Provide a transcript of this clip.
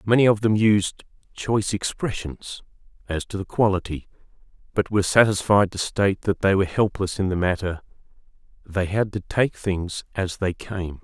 Many of them used choice expressions as to the quality, but were satisfied to state that they were helpless in the matter. They had to take things as they came.